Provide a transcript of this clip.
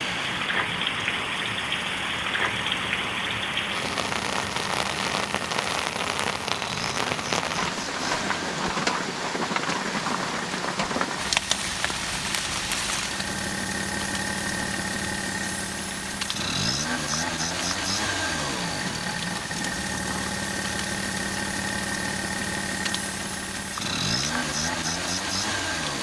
(no speech)